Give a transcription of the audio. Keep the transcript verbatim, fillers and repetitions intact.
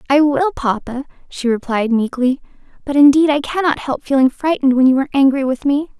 "I will, Papa," she replied meekly, "but indeed I cannot help feeling frightened when you are angry with me."